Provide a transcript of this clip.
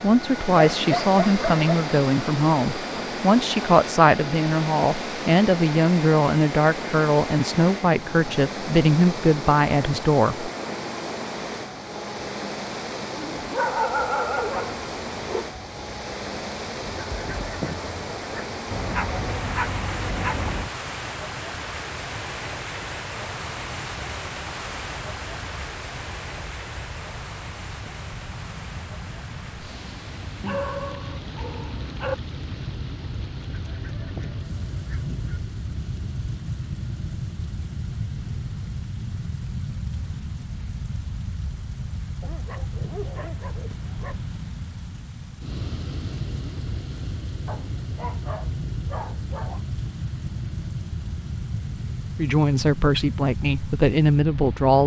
Once or twice she saw him coming or going from home. Once she caught sight of the inner hall, and of a young girl in a dark kirtle and snow-white kerchief bidding him good-bye at his door. Rejoined Sir Percy Blakeney with an inimitable drawl